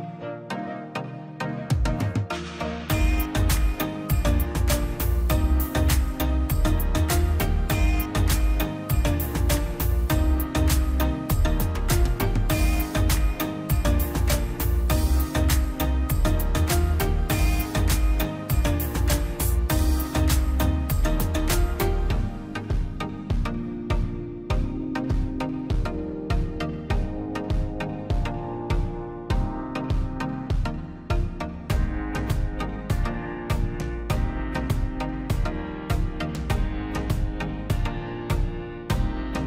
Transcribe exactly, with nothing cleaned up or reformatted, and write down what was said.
(no speech)